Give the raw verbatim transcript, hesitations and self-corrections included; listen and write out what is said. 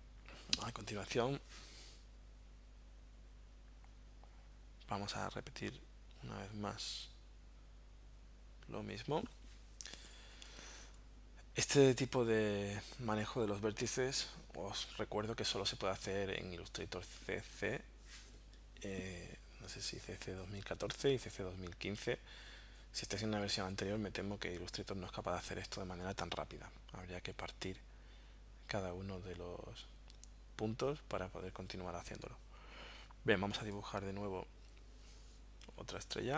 A continuación vamos a repetir una vez más lo mismo. Este tipo de manejo de los vértices os recuerdo que solo se puede hacer en Illustrator C C, eh, no sé si C C dos mil catorce y C C dos mil quince. Si estáis en una versión anterior, me temo que Illustrator no es capaz de hacer esto de manera tan rápida. Habría que partir cada uno de los puntos para poder continuar haciéndolo. Bien, vamos a dibujar de nuevo otra estrella.